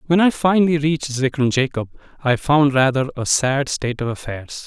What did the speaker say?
When I finally reached Zikr Jacob, I found rather a sad state of affairs.